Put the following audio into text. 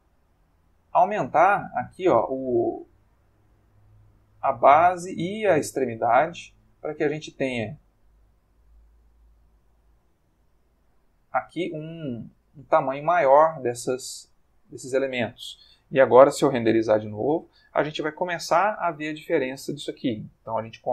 aumentar aqui ó, a base e a extremidade para que a gente tenha aqui um tamanho maior desses elementos. E agora, se eu renderizar de novo, a gente vai começar a ver a diferença disso aqui. Então a gente